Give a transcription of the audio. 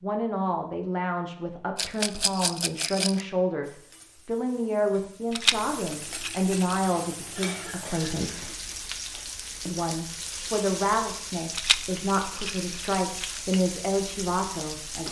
One and all, they lounged with upturned palms and shrugging shoulders, filling the air with Sagen and denials of the kid's acquaintance. And one, for the rattlesnake is not quicker to strike than is El Chivato, as